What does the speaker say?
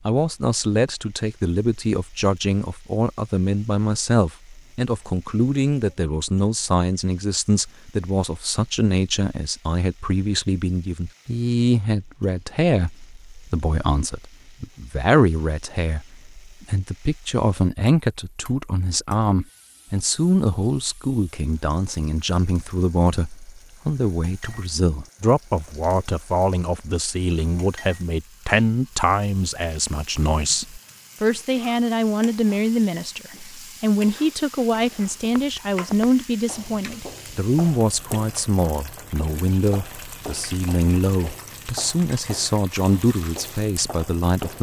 I was thus led to take the liberty of judging of all other men by myself, and of concluding that there was no science in existence that was of such a nature as I had previously been given. "He had red hair," the boy answered. "Very red hair, and the picture of an anchor tattooed on his arm." And soon a whole school came dancing and jumping through the water on their way to Brazil. "Drop of water falling off the ceiling would have made 10 times as much noise." First they had it I wanted to marry the minister, and when he took a wife in Standish, I was known to be disappointed. The room was quite small, no window, the ceiling low. As soon as he saw John Doolittle's face by the light of the